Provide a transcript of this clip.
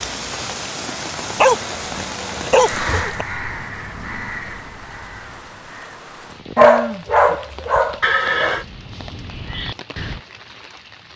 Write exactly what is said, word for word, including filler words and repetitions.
(no speech)